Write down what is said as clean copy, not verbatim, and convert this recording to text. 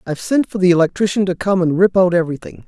I've sent for the electrician to come and rip out everything.